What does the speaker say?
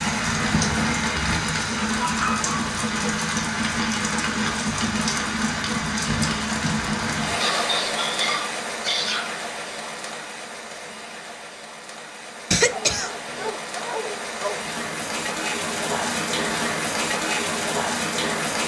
(no speech)